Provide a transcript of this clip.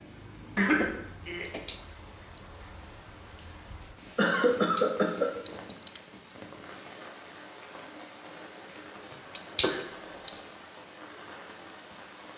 (no speech)